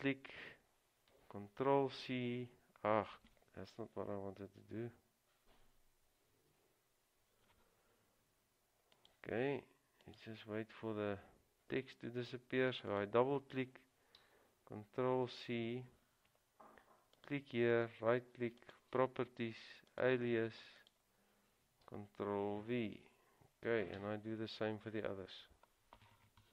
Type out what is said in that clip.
click, Control C. That's not what I wanted to do. Okay, let's just wait for the text to disappear. So I double click, Control C, click here, right click, Properties, Alias, Control V. Okay, and I do the same for the others.